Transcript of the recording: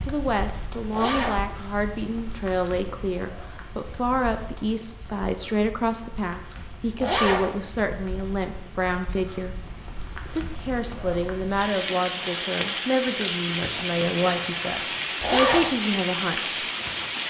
To the west the long, black, hard-beaten trail lay clear, but far up the east side, straight across the path, he could see what was certainly a limp, brown figure. This hair-splitting in the matter of logical terms never did mean much in my young life, he said, but I take it you have a hunch.